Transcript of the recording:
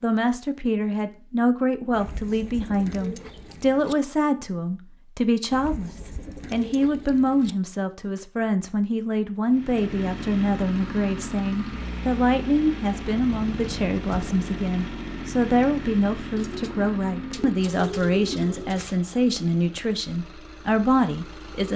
Though Master Peter had no great wealth to leave behind him, still it was sad to him to be childless, and he would bemoan himself to his friends when he laid one baby after another in the grave, saying, "The lightning has been among the cherry blossoms again, so there will be no fruit to grow ripe." One of these operations as sensation and nutrition, our body, is